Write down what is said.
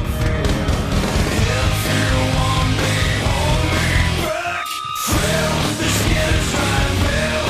(no speech)